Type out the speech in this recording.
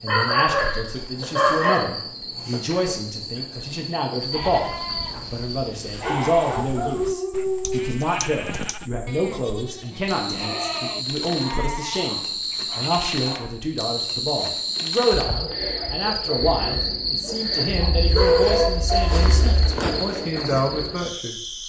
And then Ashkata took the dishes to her mother, rejoicing to think that she should now go to the ball. But her mother said it was all of no use. "You cannot go. You have no clothes and cannot dance. You would only put us to shame." And off she went with her 2 daughters to the ball. He rode on, and after a while it seemed to him that he heard a voice in the sand at his feet. What was he endowed with virtue?